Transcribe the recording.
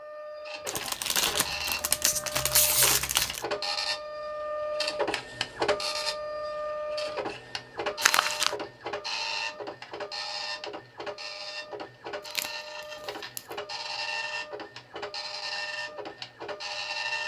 (no speech)